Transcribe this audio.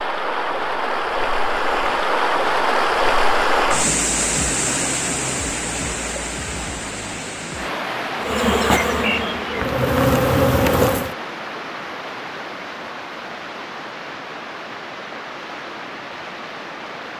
(no speech)